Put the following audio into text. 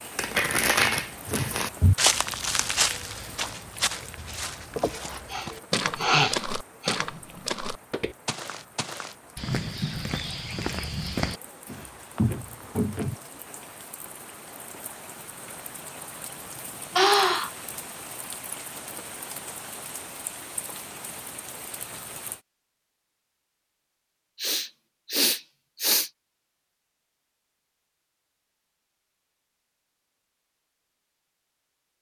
(no speech)